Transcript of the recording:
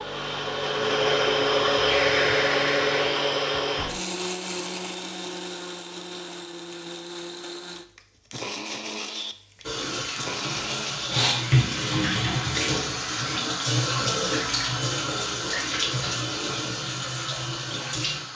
(no speech)